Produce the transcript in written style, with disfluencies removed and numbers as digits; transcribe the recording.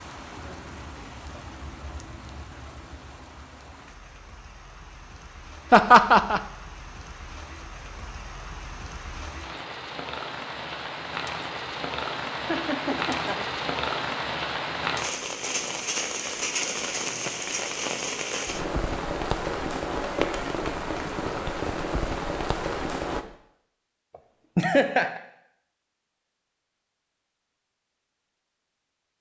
(no speech)